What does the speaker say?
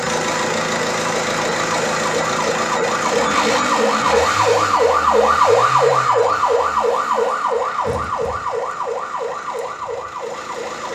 (no speech)